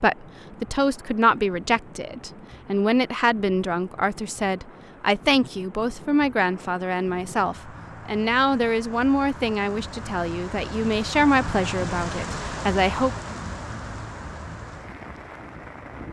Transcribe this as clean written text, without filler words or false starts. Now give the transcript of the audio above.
But the toast could not be rejected, and when it had been drunk, Arthur said, "I thank you both for my grandfather and myself, and now there is one more thing I wish to tell you, that you may share my pleasure about it, as I hope